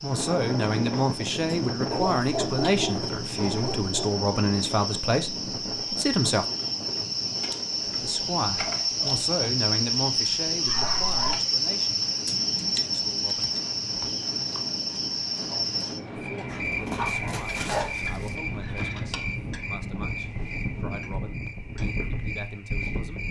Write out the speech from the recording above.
More so, knowing that Montfichet would require an explanation of the refusal to install Robin in his father's place, he'd said himself. The squire. More so, knowing that Montfichet would require an explanation to install Robin. I will hold my horse myself, Master Much, cried Robin, breathing quickly back into his bosom.